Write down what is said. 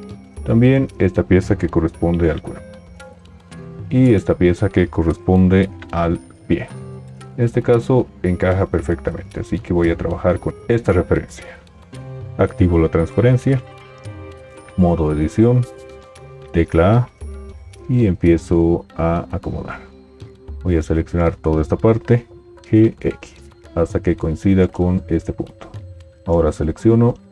También esta pieza que corresponde al cuerpo. Y esta pieza que corresponde al pie. En este caso encaja perfectamente, así que voy a trabajar con esta referencia. Activo la transparencia, modo edición, tecla A y empiezo a acomodar. Voy a seleccionar toda esta parte, GX, hasta que coincida con este punto. Ahora selecciono